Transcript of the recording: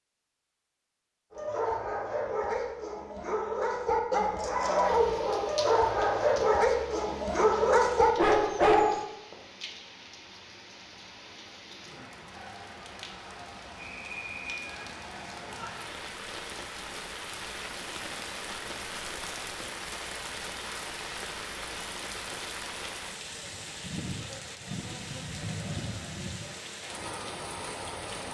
(no speech)